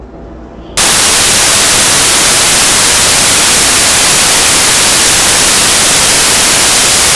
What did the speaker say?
(no speech)